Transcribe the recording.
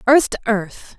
Earth to earth.